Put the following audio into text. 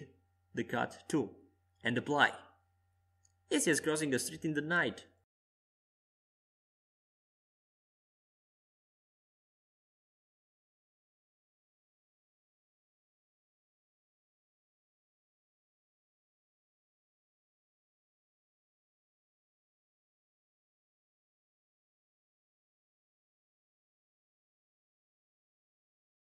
the cat too, and reply, "Yes, he is crossing a street in the night."